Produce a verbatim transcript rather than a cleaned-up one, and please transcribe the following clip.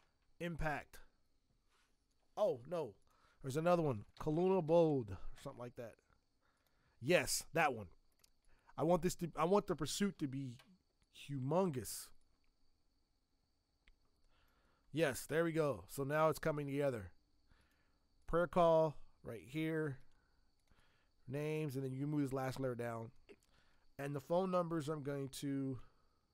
Impact. Oh, no. There's another one. Kaluna Bold. Or something like that. Yes, that one. I want this to I want the pursuit to be humongous. Yes, there we go. So now it's coming together. Prayer call right here. Names, and then you move this last letter down. And the phone numbers I'm going to